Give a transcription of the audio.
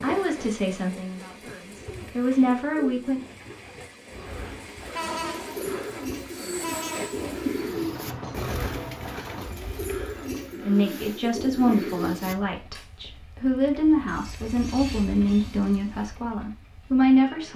I was to say something about birds. There was never a week when... and make it just as wonderful as I liked. Who lived in the house was an old woman named Doña Pascuala, whom I never saw.